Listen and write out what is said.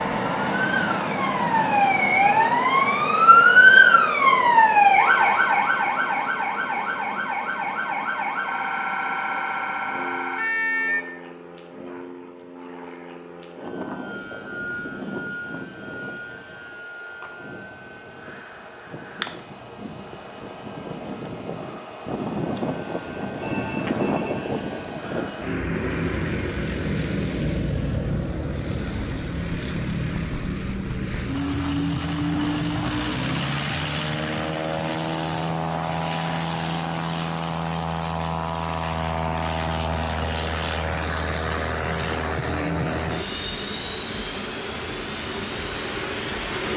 (no speech)